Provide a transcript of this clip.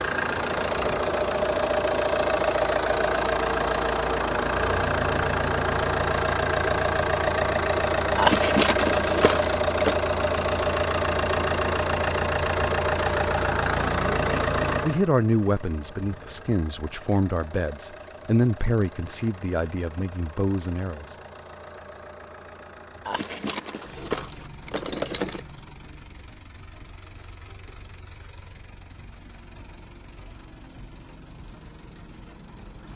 We hid our new weapons beneath the skins which formed our beds, and then Perry conceived the idea of making bows and arrows.